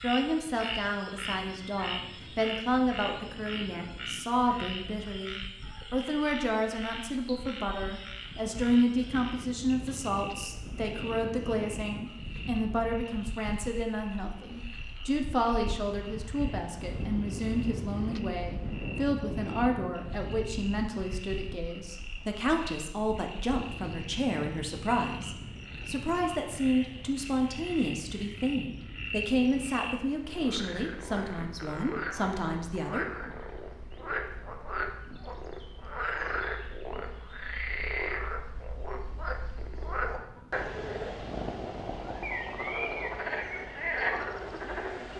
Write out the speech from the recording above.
Throwing himself down beside his dog, Ben clung about the curly neck, sobbing bitterly. Earthenware jars are not suitable for butter, as during the decomposition of the salts, they corrode the glazing, and the butter becomes rancid and unhealthy. Jude Foley shouldered his tool basket and resumed his lonely way, filled with an ardor at which he mentally stood at gaze. The Countess all but jumped from her chair in her surprise that seemed too spontaneous to be feigned. They came and sat with me occasionally, sometimes one, sometimes the other.